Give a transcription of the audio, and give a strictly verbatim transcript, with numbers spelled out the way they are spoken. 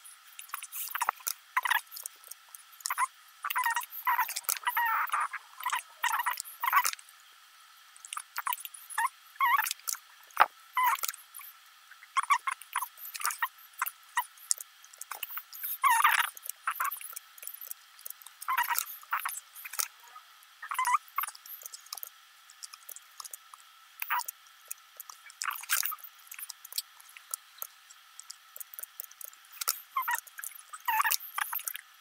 (no speech)